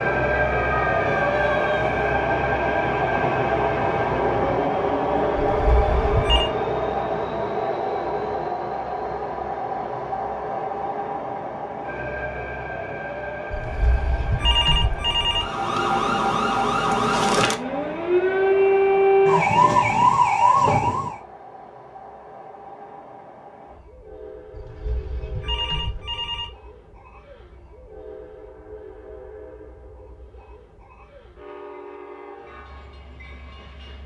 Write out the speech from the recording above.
(no speech)